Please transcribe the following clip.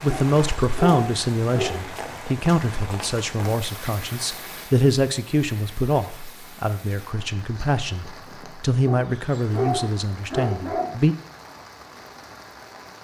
With the most profound dissimulation, he counterfeited such remorse of conscience that his execution was put off, out of mere Christian compassion, till he might recover the use of his understanding.